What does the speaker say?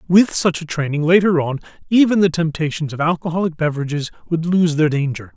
With such a training later on, even the temptations of alcoholic beverages would lose their danger.